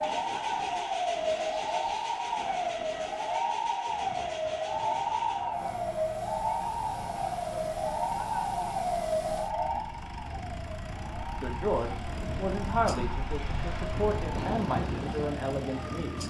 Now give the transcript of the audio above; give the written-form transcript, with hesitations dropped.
Sir George was entirely to support him and my sister and Elegant to me.